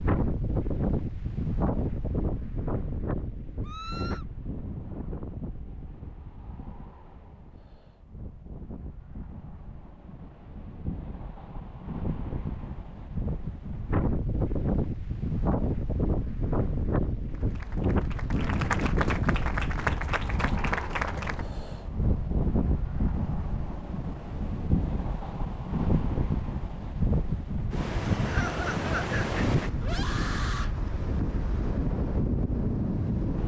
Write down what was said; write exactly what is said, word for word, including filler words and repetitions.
(no speech)